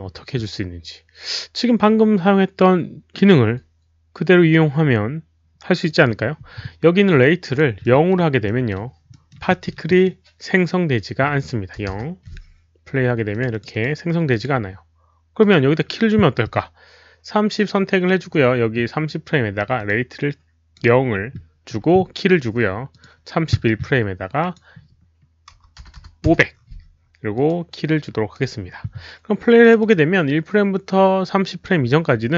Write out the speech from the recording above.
어떻게 해줄 수 있는지, 지금 방금 사용했던 기능을 그대로 이용하면 할 수 있지 않을까요? 여기 있는 레이트를 0으로 하게 되면요, 파티클이 생성되지가 않습니다. 0 플레이 하게 되면 이렇게 생성되지가 않아요. 그러면 여기다 키를 주면 어떨까? 30 선택을 해주고요, 여기 30프레임에다가 레이트를 0을 주고 키를 주고요, 31프레임에다가 500 그리고 키를 주도록 하겠습니다. 그럼 플레이를 해보게 되면 1프레임부터 30프레임 이전까지는